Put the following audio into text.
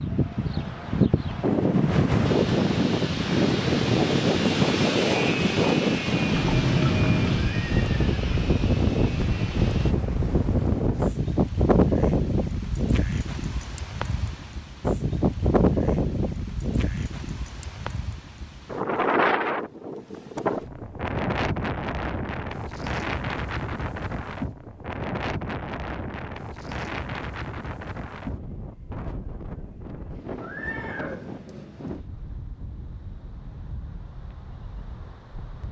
(no speech)